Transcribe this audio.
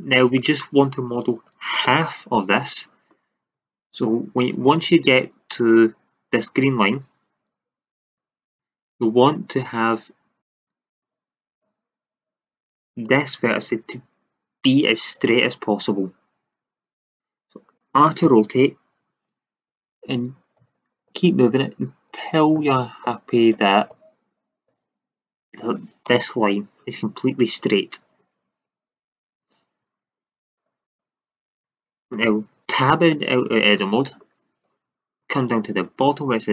Now we just want to model half of this. So once you get to this green line, you want to have this vertex to be as straight as possible. So R to rotate, and keep moving it until you're happy that this line is completely straight. Now tab out of edit mode, come down to the bottom where it says